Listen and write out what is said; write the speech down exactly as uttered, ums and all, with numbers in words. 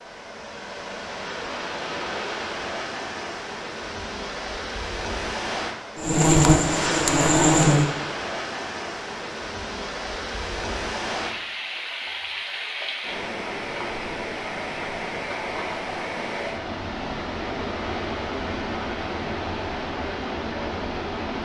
(no speech)